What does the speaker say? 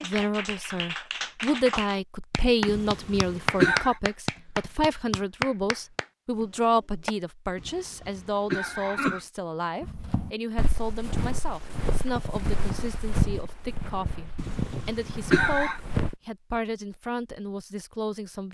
Venerable sir, would that I could pay you not merely 40 kopecks, but 500 rubles. We will draw up a deed of purchase, as though the souls were still alive, and you had sold them to myself. Snuff of the consistency of thick coffee, and that he spoke, he had parted in front and was disclosing some